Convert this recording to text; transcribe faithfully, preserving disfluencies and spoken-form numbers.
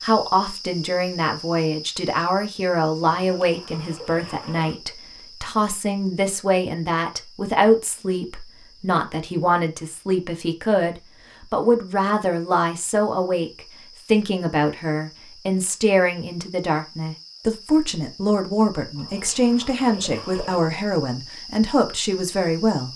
How often during that voyage did our hero lie awake in his berth at night, tossing this way and that, without sleep, not that he wanted to sleep if he could, but would rather lie so awake, thinking about her and staring into the darkness. The fortunate Lord Warburton exchanged a handshake with our heroine and hoped she was very well.